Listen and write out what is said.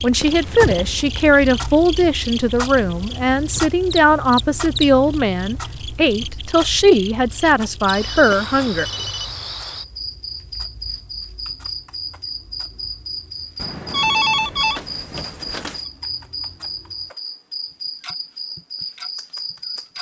When she had finished, she carried a full dish into the room, and sitting down opposite the old man, ate till she had satisfied her hunger.